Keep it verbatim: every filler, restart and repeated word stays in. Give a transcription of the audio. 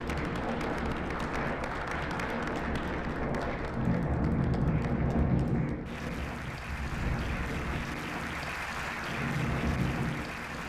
(no speech)